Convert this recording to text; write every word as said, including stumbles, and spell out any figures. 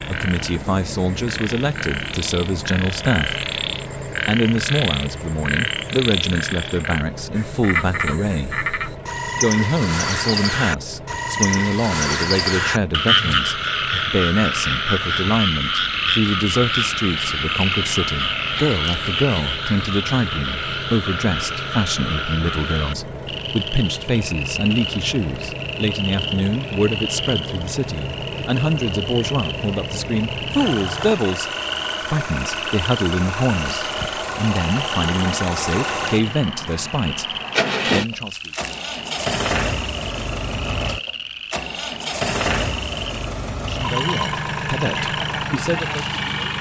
A committee of five soldiers was elected to serve as general staff, and in the small hours of the morning the regiments left their barracks in full battle array. Going home, I saw them pass, swinging along with the regular tread of veterans, bayonets in perfect alignment, through the deserted streets of the conquered city. Girl after girl came to the tribune, overdressed, fashion-aping little girls, with pinched faces and leaky shoes. Late in the afternoon, word of it spread through the city, and hundreds of bourgeois pulled up to scream, "Fools! Devils!" Frightened, they huddled in the corners, and then, finding themselves safe, gave vent to their spite. Then Trotsky. Shingariev, cadet, who said that there could be no